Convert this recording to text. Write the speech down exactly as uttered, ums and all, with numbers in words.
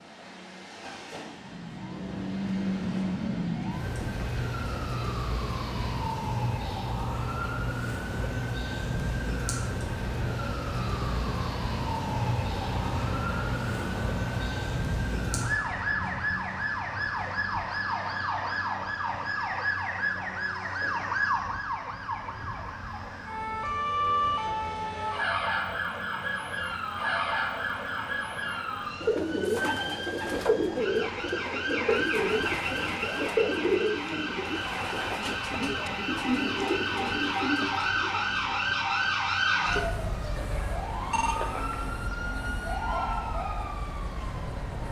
(no speech)